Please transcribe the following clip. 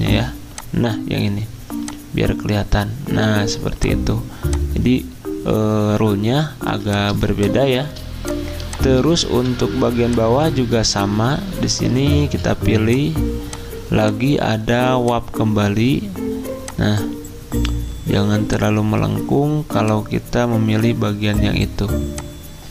ya. Nah, yang ini biar kelihatan. Nah, seperti itu. Jadi rule-nya agak berbeda ya. Terus untuk bagian bawah juga sama. Di sini kita pilih lagi ada warp kembali. Nah, jangan terlalu melengkung kalau kita memilih bagian yang itu.